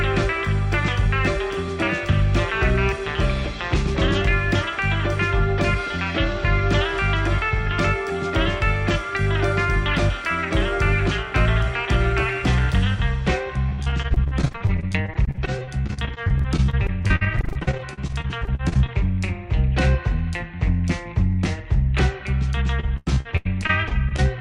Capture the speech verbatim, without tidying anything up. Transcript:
(no speech)